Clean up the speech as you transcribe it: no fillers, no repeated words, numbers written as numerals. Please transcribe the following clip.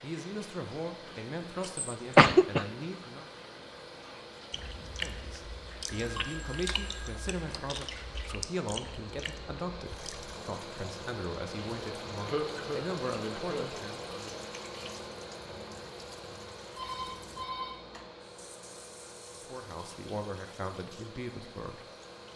He is Minister of War, a man trusted by the Emperor, and I need not. He has been commissioned to consider my father, so he alone can get it adopted, thought Prince Andrew as he waited among a number of important courthouse the order had founded in Petersburg.